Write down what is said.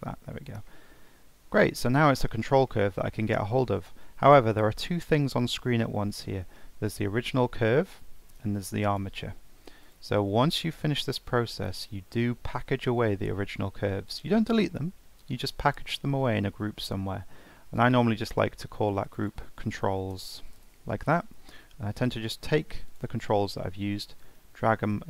that. There we go. Great, so now it's a control curve that I can get a hold of. However, there are two things on screen at once here. There's the original curve and there's the armature. So once you finish this process, you do package away the original curves. You don't delete them, you just package them away in a group somewhere. And I normally just like to call that group controls, like that. And I tend to just take the controls that I've used, drag them